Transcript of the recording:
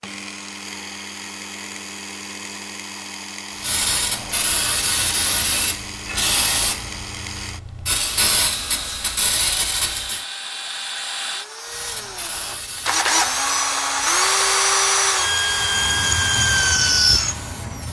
(no speech)